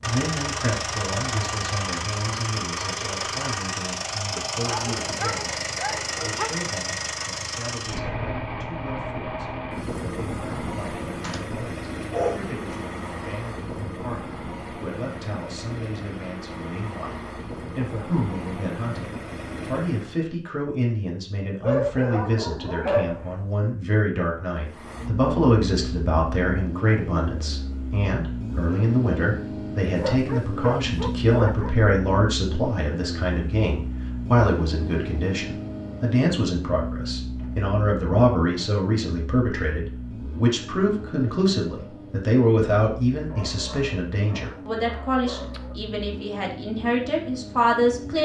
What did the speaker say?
Men in crack fell useless on their hands and knees until a fighting game came to pull it near together. They showed them that the savages had left 2 rough forts that they had not liked in the woods. Here they were joined by a band of the Open Party, who had left town some days in advance for Meanwhile, and for whom they had been hunting. A party of 50 Crow Indians made an unfriendly visit to their camp on one very dark night. The buffalo existed about there in great abundance, and, early in the winter, they had taken the precaution to kill and prepare a large supply of this kind of game, while it was in good condition. A dance was in progress, in honor of the robbery so recently perpetrated, which proved conclusively that they were without even a suspicion of danger. With that coalition, even if he had inherited his father's claim